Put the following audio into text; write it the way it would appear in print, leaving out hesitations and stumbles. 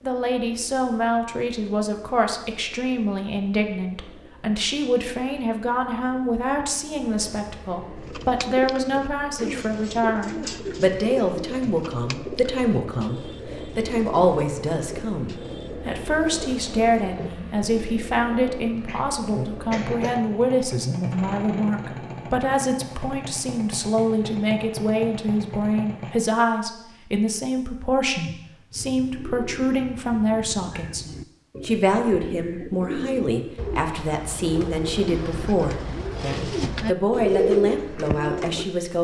The lady so maltreated was of course extremely indignant, and she would fain have gone home without seeing the spectacle, but there was no passage for retiring. But Dale, the time will come, the time will come. The time always does come. At first he stared at me, as if he found it impossible to comprehend the witticism of my remark. But as its point seemed slowly to make its way into his brain, his eyes, in the same proportion, seemed protruding from their sockets. She valued him more highly after that scene than she did before. The boy let the lamp blow out as she was going.